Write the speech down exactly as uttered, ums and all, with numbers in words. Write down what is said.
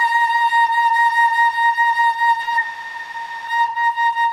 (no speech)